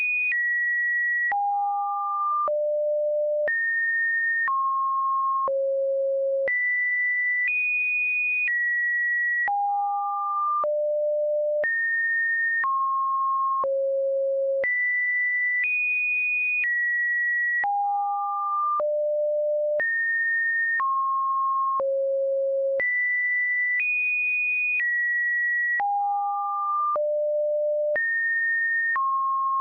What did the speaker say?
(no speech)